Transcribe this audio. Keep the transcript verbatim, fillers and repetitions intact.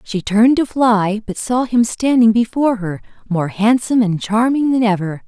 She turned to fly, but saw him standing before her, more handsome and charming than ever.